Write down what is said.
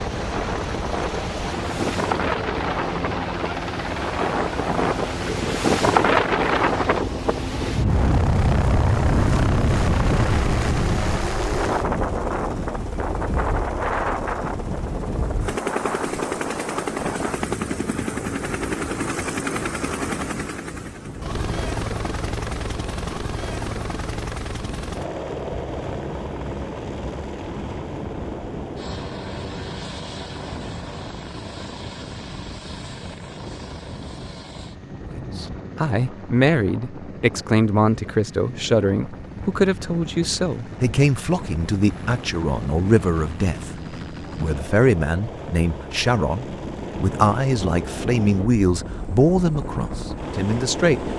"I married?" exclaimed Monte Cristo, shuddering. "Who could have told you so?" They came flocking to the Acheron, or River of Death, where the ferryman named Charon, with eyes like flaming wheels, bore them across. In the strait,